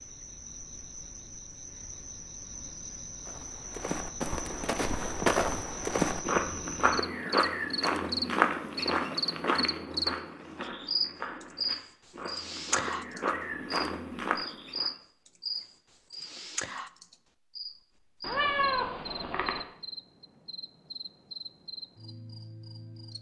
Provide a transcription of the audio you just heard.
(no speech)